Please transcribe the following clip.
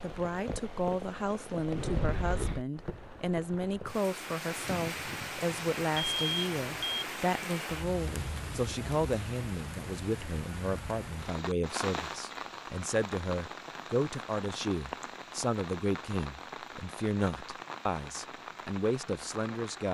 The bride took all the house linen to her husband, and as many clothes for herself as would last a year. That was the rule. So she called a handmaid that was with her in her apartment by way of service, and said to her, "Go to Ardashir, son of the great king, and fear not, rise, and waist of slender sky.